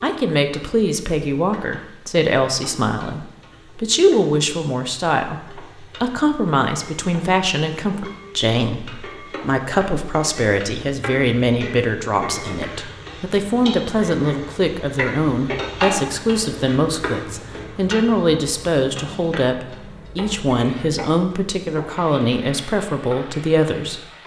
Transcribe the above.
"I can make to please Peggy Walker," said Elsie, smiling. "But you will wish for more style. A compromise between fashion and comfort." "Jane, my cup of prosperity has very many bitter drops in it." But they formed a pleasant little clique of their own, less exclusive than most cliques, and generally disposed to hold up each one his own particular colony as preferable to the others.